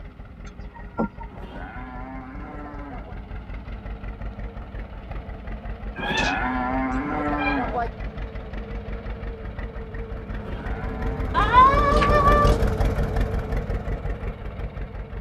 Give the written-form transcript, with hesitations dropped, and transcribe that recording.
(no speech)